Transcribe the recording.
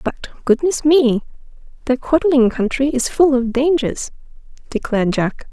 But goodness me, the Quadling country is full of dangers, declared Jack.